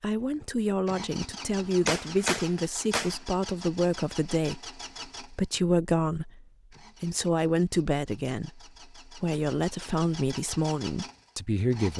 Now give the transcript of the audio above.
I went to your lodging to tell you that visiting the sick was part of the work of the day, but you were gone, and so I went to bed again, where your letter found me this morning. To be here gave